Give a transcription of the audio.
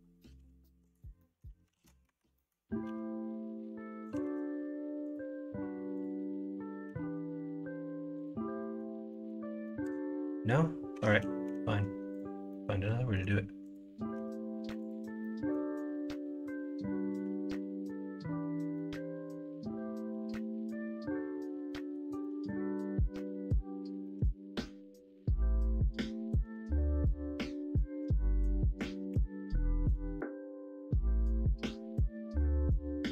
No? Alright, fine. Find another way to do it.